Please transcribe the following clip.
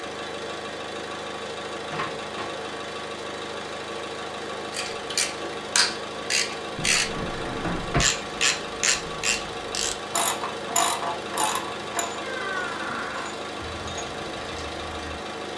(no speech)